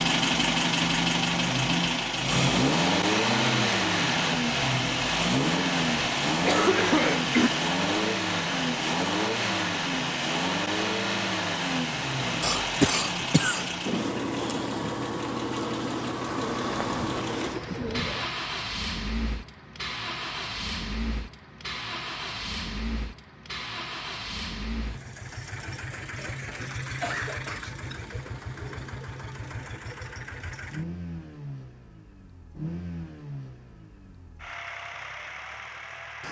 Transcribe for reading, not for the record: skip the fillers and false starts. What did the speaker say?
(no speech)